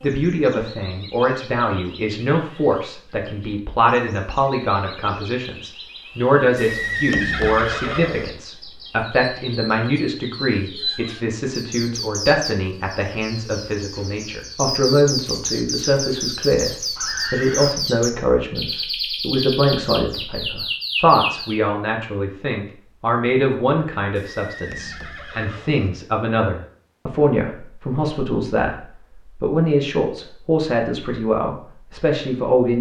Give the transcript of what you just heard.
The beauty of a thing, or its value, is no force that can be plotted in a polygon of compositions, nor does its use or significance affect in the minutest degree its vicissitudes or destiny at the hands of physical nature. After a moment or two, the surface was clear, but it offered no encouragement. It was the blank side of the paper. Thoughts, we all naturally think, are made of one kind of substance, and things of another. California, from hospitals there. But when he is short, horsehair does pretty well, especially for old Indians.